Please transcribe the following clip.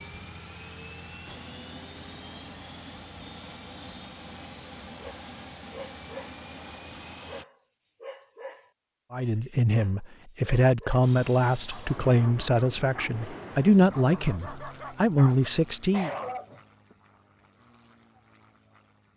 Confided in him if it had come at last to claim satisfaction. I do not like him. I'm only 16.